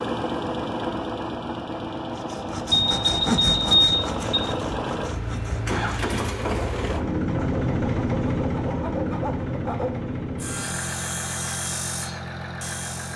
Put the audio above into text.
(no speech)